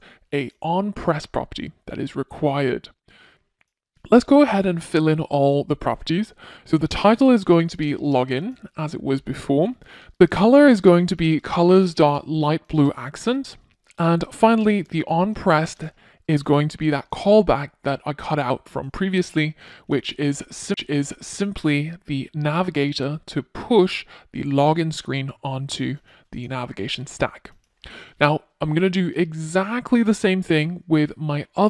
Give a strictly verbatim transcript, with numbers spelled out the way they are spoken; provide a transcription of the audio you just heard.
a on-press property that is required. Let's go ahead and fill in all the properties. So the title is going to be login, as it was before. The color is going to be colors.lightblue accent. And finally, the on-pressed is going to be that callback that I cut out from previously, which is, which is simply the navigator to push the login screen onto the navigation stack. Now, I'm going to do exactly the same thing with my other